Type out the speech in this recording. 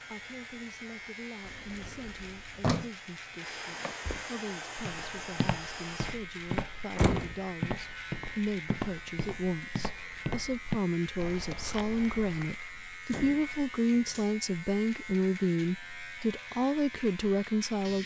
are carefully selected lot in the center of the business district. Although its price was the highest in the schedule, $500, he made the purchase at once. Massive promontories of solemn granite, the beautiful green slants of bank and ravine, did all they could to reconcile a